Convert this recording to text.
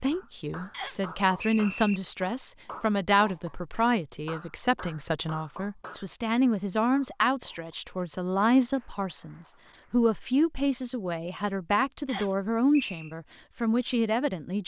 "Thank you," said Katherine in some distress, from a doubt of the propriety of accepting such an offer. He was standing with his arms outstretched towards Eliza Parsons, who a few paces away had her back to the door of her own chamber, from which she had evidently